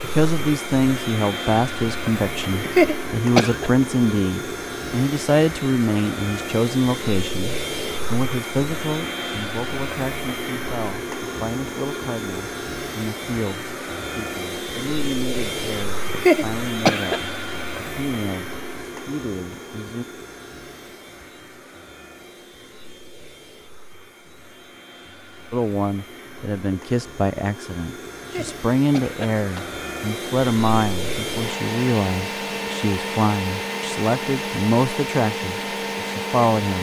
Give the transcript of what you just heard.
Because of these things, he held fast to his conviction that he was a prince indeed, and he decided to remain in his chosen location. And with his physical and vocal attractions to himself, the finest little cardinal in the field of people, the newly mated pair finally made up. The female speedily resumed. Little one that had been kissed by accident. She sprang into air and fled a mile before she realized she was flying. She selected the most attractive, and she followed him